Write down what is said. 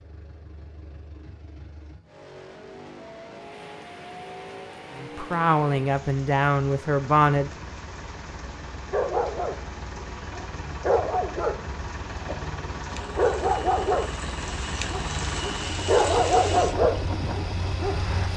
prowling up and down with her bonnet.